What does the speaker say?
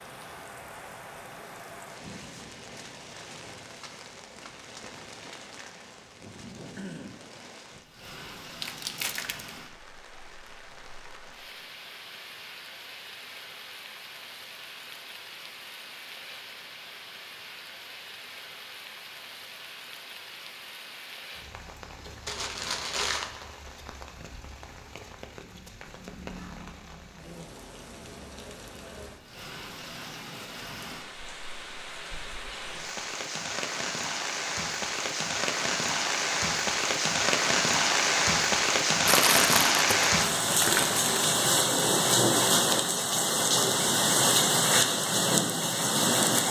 (no speech)